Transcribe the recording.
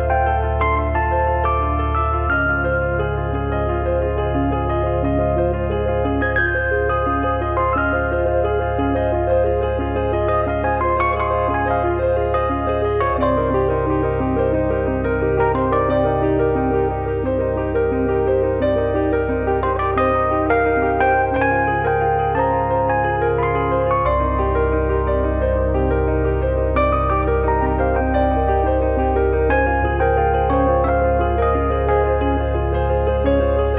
(no speech)